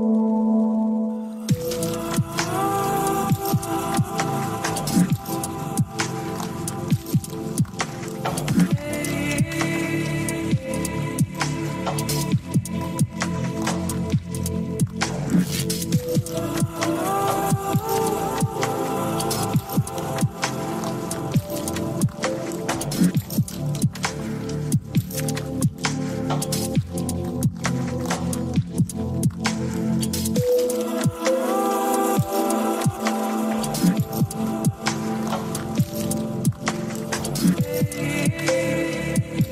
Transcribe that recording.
(no speech)